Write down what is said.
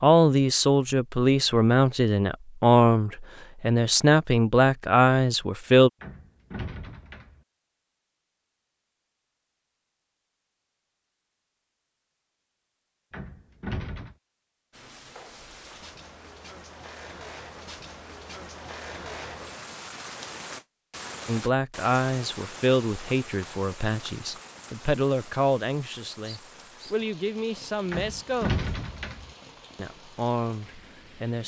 All these soldier police were mounted and armed, and their snapping black eyes were filled with hatred for Apaches. The peddler called anxiously, "Will you give me some mescal?" Now armed, and their